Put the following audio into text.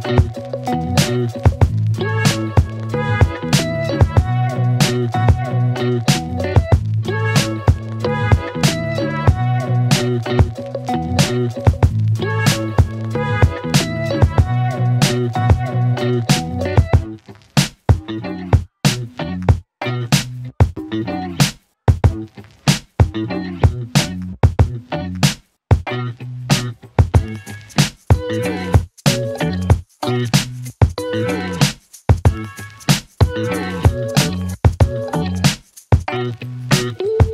(no speech)